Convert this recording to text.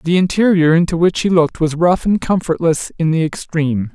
The interior into which he looked was rough and comfortless in the extreme.